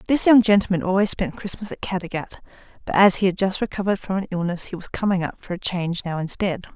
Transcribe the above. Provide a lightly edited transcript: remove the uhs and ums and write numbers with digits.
This young gentleman always spent Christmas at Kattegat, but as he had just recovered from an illness, he was coming up for a change now instead.